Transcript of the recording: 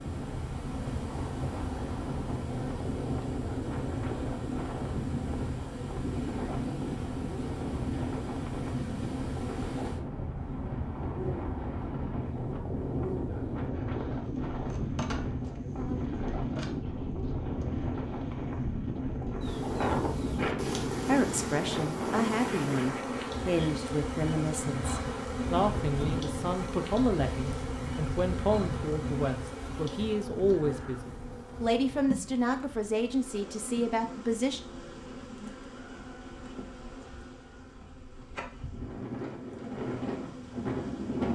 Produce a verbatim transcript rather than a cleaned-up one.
Expression, a happy one, tinged with reminiscence. Laughingly, the sun put on the leggings and went on toward the west, for he is always busy. Lady from the stenographer's agency to see about the position.